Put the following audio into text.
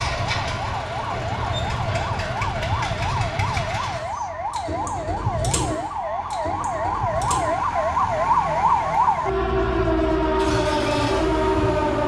(no speech)